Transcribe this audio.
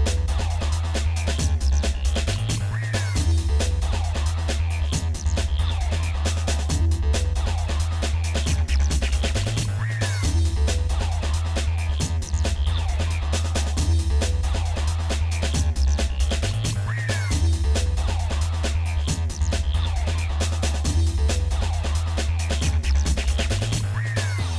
(no speech)